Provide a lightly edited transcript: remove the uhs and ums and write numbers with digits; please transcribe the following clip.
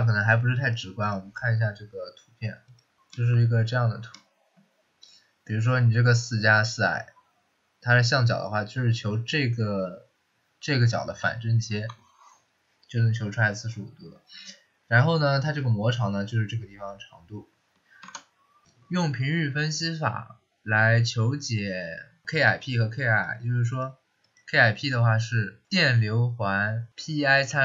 可能还不是太直观，我们看一下这个图片，就是一个这样的图。比如说你这个4+4i， 它的向角的话，就是求这个角的反正切，就能求出来45度了。然后呢，它这个模长呢，就是这个地方的长度。用频率分析法来求解 KIP 和 KI， 就是说 KIP 的话是电流环 PI 参